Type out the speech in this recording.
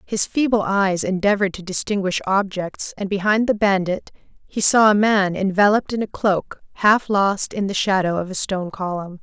His feeble eyes endeavored to distinguish objects, and behind the bandit he saw a man enveloped in a cloak, half lost in the shadow of a stone column.